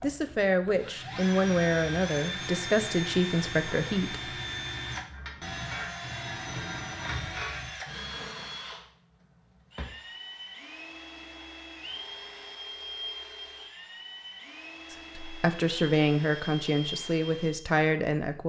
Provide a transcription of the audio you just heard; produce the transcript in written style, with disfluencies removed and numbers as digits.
This affair which, in one way or another, disgusted Chief Inspector Heat. After surveying her conscientiously with his tired and equable